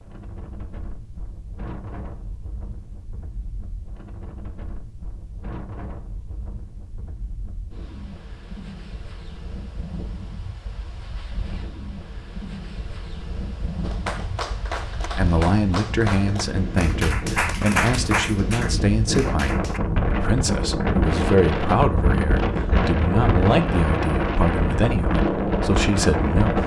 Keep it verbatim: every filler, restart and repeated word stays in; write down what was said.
And the lion licked her hands and thanked her, and asked if she would not stay and sit by him. The princess, who was very proud of her hair, did not like the idea of parting with any of it, so she said no.